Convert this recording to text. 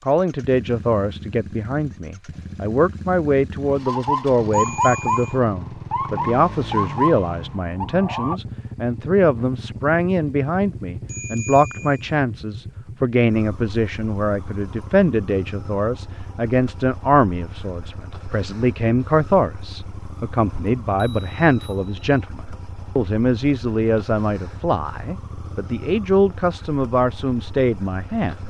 Calling to Dejah Thoris to get behind me, I worked my way toward the little doorway back of the throne, but the officers realized my intentions, and 3 of them sprang in behind me and blocked my chances for gaining a position where I could have defended Dejah Thoris against an army of swordsmen. Presently came Carthoris, accompanied by but a handful of his gentlemen. I pulled him as easily as I might have fly, but the age-old custom of Barsoom stayed my hand,